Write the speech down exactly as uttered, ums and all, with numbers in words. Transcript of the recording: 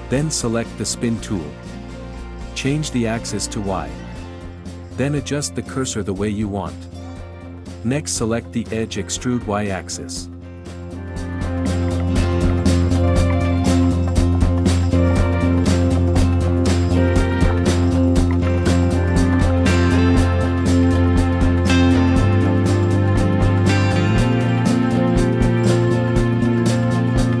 Then select the spin tool. Change the axis to Y. Then adjust the cursor the way you want. Next select the edge extrude Y-axis.